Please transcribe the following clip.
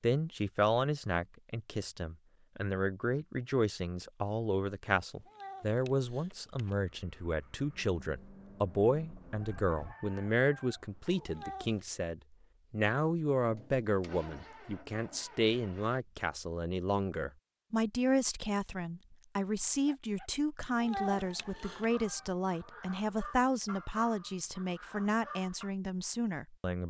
Then she fell on his neck and kissed him, and there were great rejoicings all over the castle. There was once a merchant who had 2 children, a boy and a girl. When the marriage was completed, the king said, "Now you are a beggar woman. You can't stay in my castle any longer." "My dearest Catherine, I received your 2 kind letters with the greatest delight and have 1,000 apologies to make for not answering them sooner."